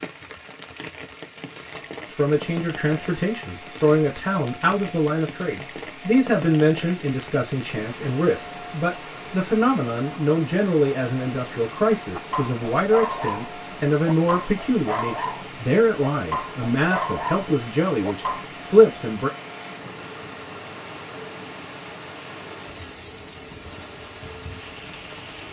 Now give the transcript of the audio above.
from a change of transportation, throwing a town out of the line of trade. These have been mentioned in discussing chance and risk, but the phenomenon, known generally as an industrial crisis, is of wider extent and of a more peculiar nature. There it lies, a mass of helpless jelly which slips and breaks.